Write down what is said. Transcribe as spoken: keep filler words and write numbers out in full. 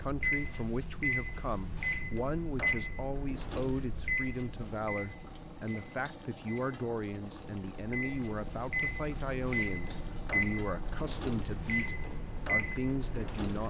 country from which we have come, one which has always owed its freedom to valor, and the fact that you are Dorians and the enemy you are about to fight Ionians, whom you are accustomed to beat, are things that do not